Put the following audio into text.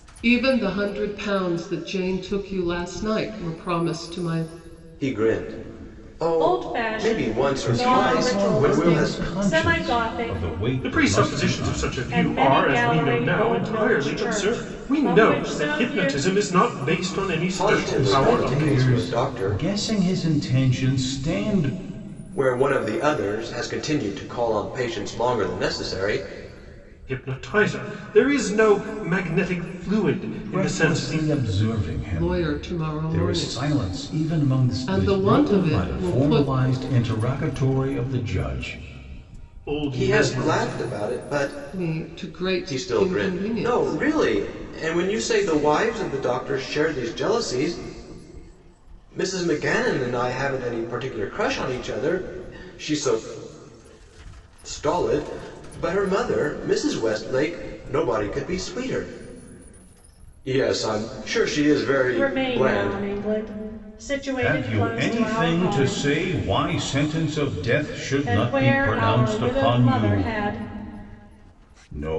Even the £100 that Jane took you last night were promised to my... He grinned. Oh, maybe once or twice when Will has semi-gothic. The presuppositions of such a view are, as we know now, entirely absurd. We know that hypnotism is not based on any special power of the doctor. Guessing his intentions stand... Where one of the others has continued to call on patients longer than necessary. Hypnotizer. There is no magnetic fluid in the sense of observing him. Lawyer tomorrow morning. There is silence even among the and the want of it will formalized interrogatory of the judge. He has laughed about it, but to great he still grinned. No, really. And when you say the wives of the doctors share these jealousies, Mrs. McGannon and I haven't any particular crush on each other. She's so stolid. But her mother, Mrs. Westlake, nobody could be sweeter. Yes, I'm sure she is very bland. In England, situated Have you anything to say why sentence of death should not be pronounced upon you? No.